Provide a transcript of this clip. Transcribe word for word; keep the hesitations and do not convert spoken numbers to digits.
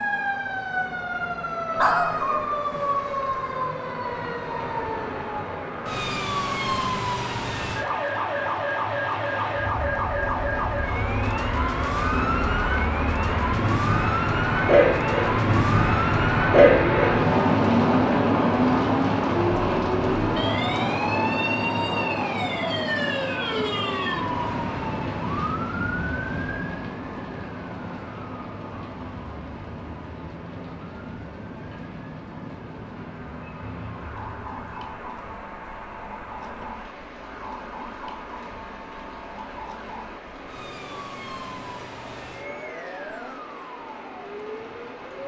(no speech)